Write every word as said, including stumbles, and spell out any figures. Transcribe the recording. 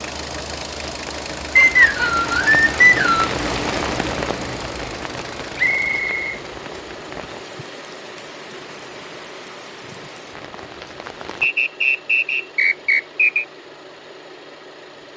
(no speech)